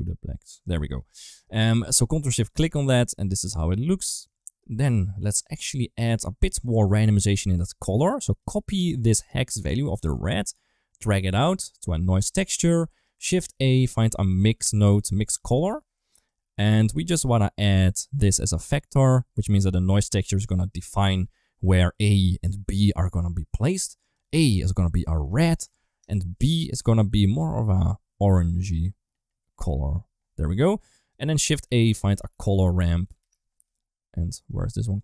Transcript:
the blacks. There we go. So Ctrl-Shift-click on that, and this is how it looks. Then let's actually add a bit more randomization in that color. So copy this hex value of the red, drag it out to a noise texture, Shift-A, find a mix node, mix color. And we just want to add this as a vector, which means that the noise texture is going to define where A and B are going to be placed. A is going to be a red, and B is going to be more of a orangey color. There we go. And then Shift-A, find a color ramp. And where's this one?